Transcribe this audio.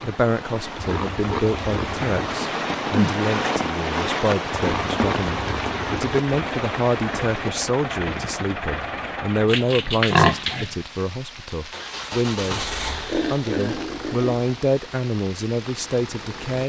The barrack hospital had been built by the Turks and lent to Woolwich by the Turkish government. It had been meant for the hardy Turkish soldiery to sleep in, and there were no appliances to fit it for a hospital. Windows, under them, were lying dead animals in every state of decay